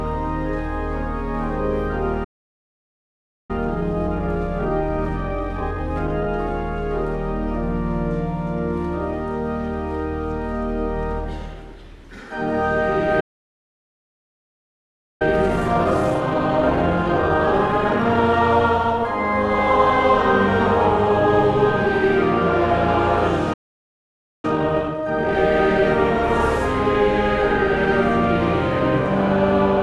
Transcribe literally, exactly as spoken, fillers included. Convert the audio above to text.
(no speech)